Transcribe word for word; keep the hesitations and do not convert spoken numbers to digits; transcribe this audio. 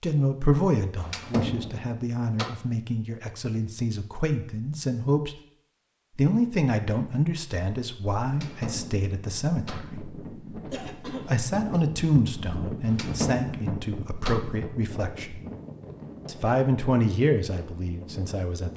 General Pervoyedov wishes to have the honor of making your Excellency's acquaintance, and hopes... The only thing I don't understand is why I stayed at the cemetery. I sat on a tombstone and sank into appropriate reflection. It's five and twenty years, I believe, since I was at